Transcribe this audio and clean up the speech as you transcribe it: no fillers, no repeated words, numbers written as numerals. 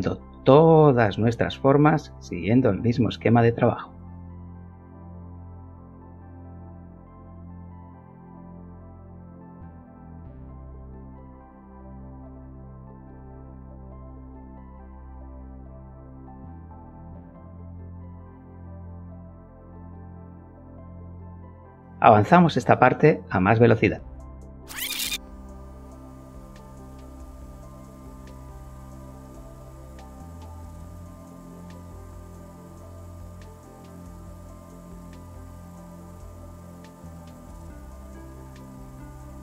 todas nuestras formas siguiendo el mismo esquema de trabajo. Avanzamos esta parte a más velocidad.